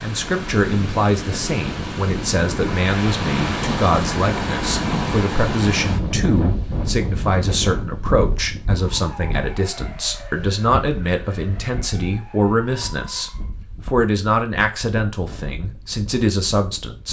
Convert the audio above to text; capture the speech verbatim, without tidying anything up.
And Scripture implies the same when it says that man was made to God's likeness, for the preposition "to" signifies a certain approach, as of something at a distance. It does not admit of intensity or remissness, for it is not an accidental thing, since it is a substance.